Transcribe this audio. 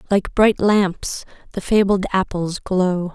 Like bright lamps, the fabled apples glow.